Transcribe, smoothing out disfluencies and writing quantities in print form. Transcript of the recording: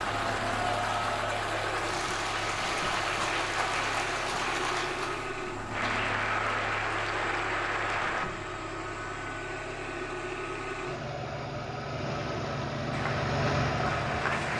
(no speech)